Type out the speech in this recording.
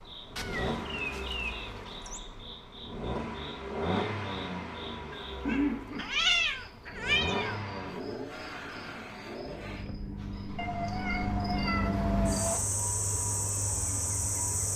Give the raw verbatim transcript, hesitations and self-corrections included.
(no speech)